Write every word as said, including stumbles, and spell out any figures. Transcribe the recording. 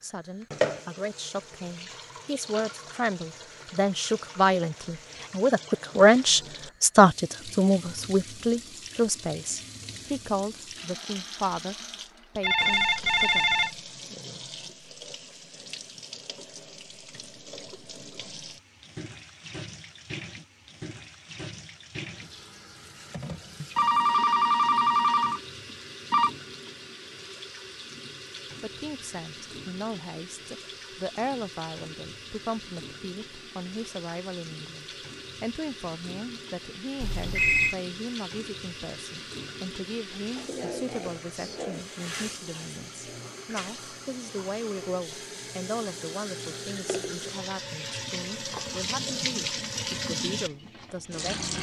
Suddenly, a great shock came. His words trembled, then shook violently, and with a quick wrench, started to move swiftly through space. He called the King Father, Patron, Protector. The king sent, in all haste, the Earl of Arundel to compliment Philip on his arrival in England, and to inform him that he intended to pay him a visit in person, and to give him a suitable reception in his dominions. Now, this is the way we'll grow, and all of the wonderful things which have happened to me will happen to you, if the beetle does not exist.